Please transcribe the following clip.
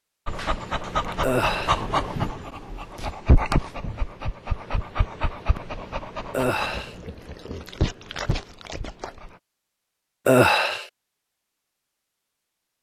(no speech)